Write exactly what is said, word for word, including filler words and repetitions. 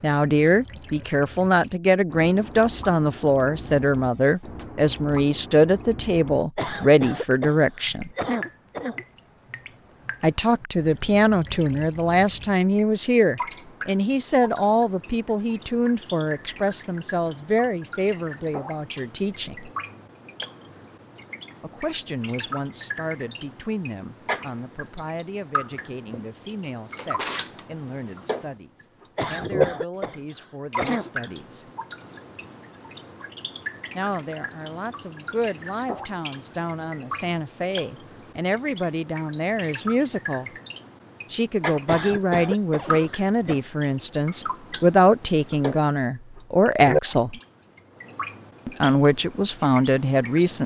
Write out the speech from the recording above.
"Now, dear, be careful not to get a grain of dust on the floor," said her mother, as Marie stood at the table ready for direction. "I talked to the piano tuner the last time he was here, and he said all the people he tuned for expressed themselves very favorably about your teaching." A question was once started between them on the propriety of educating the female sex in learned studies, and their abilities for these studies. Now, there are lots of good live towns down on the Santa Fe, and everybody down there is musical. She could go buggy riding with Ray Kennedy, for instance, without taking Gunner, or Axel, on which it was founded, had recently